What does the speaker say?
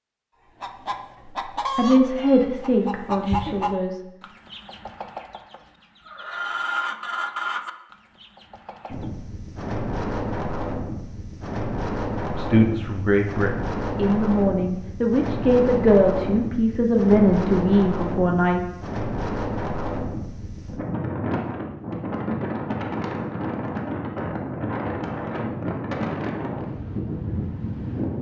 and his head sink on his shoulders. Students from grade 3. In the morning, the witch gave the girl 2 pieces of linen to weave before night.